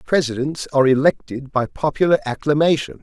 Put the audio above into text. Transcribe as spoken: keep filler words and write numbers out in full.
Presidents are elected by popular acclamation.